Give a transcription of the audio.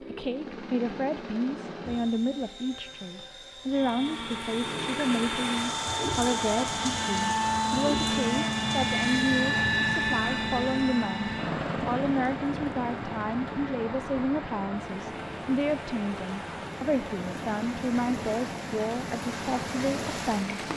A cake made of red beans lay on the middle of each tray, and around it were placed sugar maple leaves, colored red and green. It was a cake that the engineers supplied following demand. All Americans required time and labor-saving appliances, and they obtained them. Everything was done to remind boys of war as possible as possible.